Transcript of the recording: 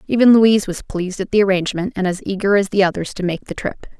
Even Louise was pleased at the arrangement and as eager as the others to make the trip.